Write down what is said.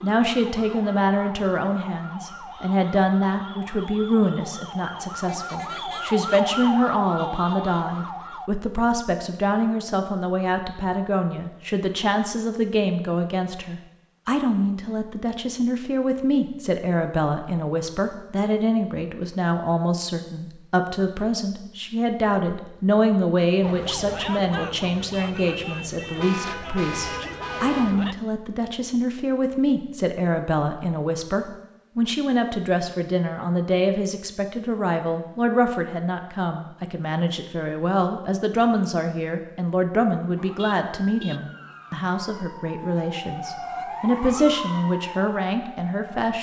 Now she had taken the matter into her own hands, and had done that which would be ruinous if not successful. She was venturing her all upon the dive, with the prospect of drowning herself on the way out to Patagonia should the chances of the game go against her. "I don't mean to let the Duchess interfere with me," said Arabella in a whisper. That, at any rate, was now almost certain. Up to the present she had doubted, knowing the way in which such men will change their engagements at the least caprice. "I don't mean to let the Duchess interfere with me," said Arabella in a whisper. When she went up to dress for dinner on the day of his expected arrival, Lord Rufford had not come. "I can manage it very well, as the Drummonds are here, and Lord Drummond would be glad to meet him." The house of her great relations, in a position in which her rank and her fashion